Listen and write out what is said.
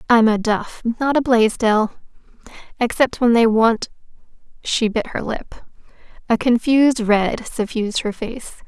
I'm a Duff, not a Blaisdell. Except when they want... She bit her lip. A confused red suffused her face.